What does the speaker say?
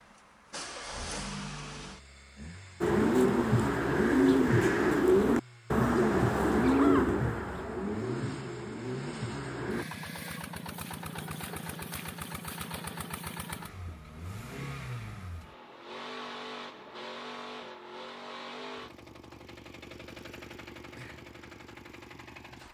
(no speech)